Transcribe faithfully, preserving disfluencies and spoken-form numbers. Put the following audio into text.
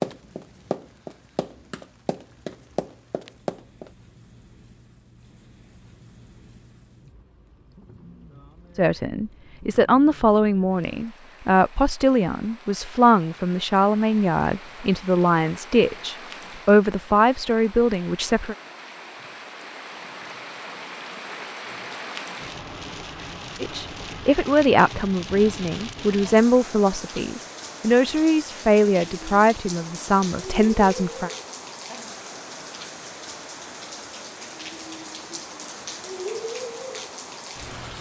certain is that on the following morning a postilion was flung from the charlemagne yard into the lion's ditch over the five-storey building which separated which, if it were the outcome of reasoning, would resemble philosophy. The notary's failure deprived him of the sum of ten thousand francs.